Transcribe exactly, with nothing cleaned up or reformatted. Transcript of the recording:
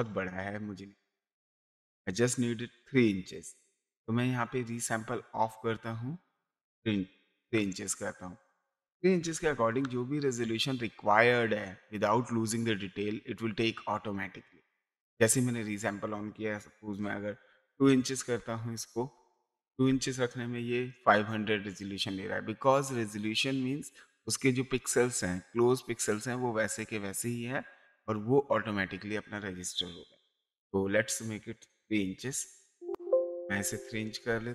बहुत बड़ा है, मुझे I just need three inches. तो मैं यहाँ पे रीसैम्पल ऑफ करता हूँ, थ्री थ्री इंचेस करता हूँ। थ्री इंचेस के अकॉर्डिंग जो भी रेजोल्यूशन रिक्वायर्ड है without losing the detail it will take automatically. जैसे मैंने रीसैम्पल ऑन किया, सपोज मैं अगर टू इंचेस करता हूँ, इसको टू इंचेस रखने में ये फाइव हंड्रेड रेजोल्यूशन ले रहा है, बिकॉज रेजोल्यूशन मीन्स उसके जो पिक्सल्स हैं, क्लोज पिक्सल्स हैं, वो वैसे के वैसे ही है और वो ऑटोमेटिकली अपना रजिस्टर होगा। तो let's make it three inches. मैं इसे थ्री इंच कर लेता